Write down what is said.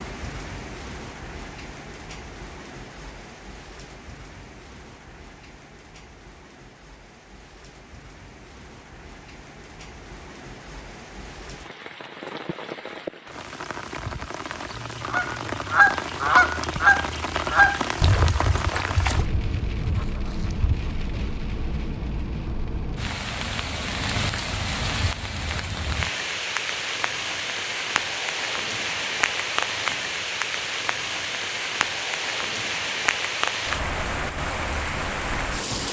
(no speech)